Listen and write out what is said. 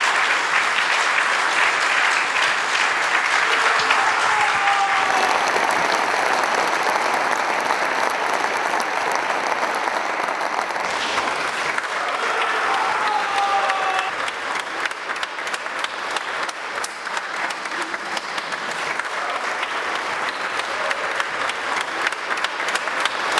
(no speech)